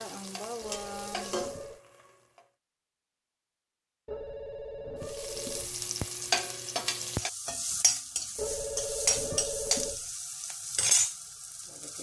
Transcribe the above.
ang bawang.